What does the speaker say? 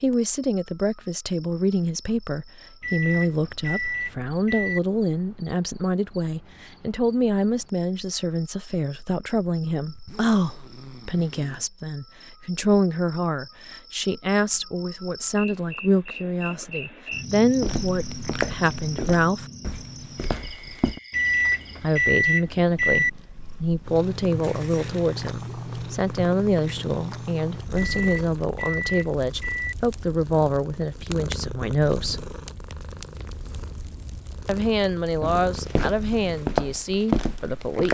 He was sitting at the breakfast table reading his paper. He merely looked up, frowned a little in an absent minded way, and told me I must manage the servants' affairs without troubling him. "Oh!" Penny gasped; then, controlling her horror, she asked with what sounded like real curiosity: "Then what happened, Ralph?" I obeyed him mechanically, and he pulled the table a little towards him, sat down on the other stool, and, resting his elbow on the table edge, poked the revolver within a few inches of my nose. "Out of hand, Moneylaws! Out of hand, d'ye see? For the police!"